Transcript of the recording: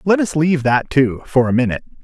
Let us leave that too for a minute.